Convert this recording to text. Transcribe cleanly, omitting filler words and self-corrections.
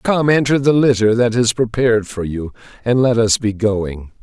Come, enter the litter that is prepared for you, and let us be going.